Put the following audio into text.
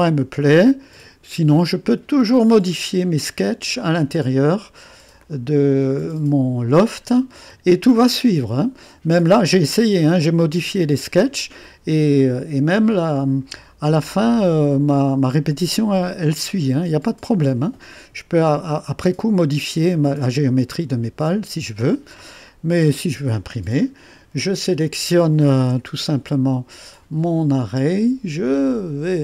Elle me plaît. Sinon, je peux toujours modifier mes sketchs à l'intérieur de mon loft et tout va suivre. Hein. Même là, j'ai essayé, hein, j'ai modifié les sketchs et même là, à la fin, ma répétition, elle suit. Il n'y a pas de problème. Hein. Je peux après coup modifier la géométrie de mes pales si je veux. Mais si je veux imprimer, je sélectionne tout simplement mon array. Je vais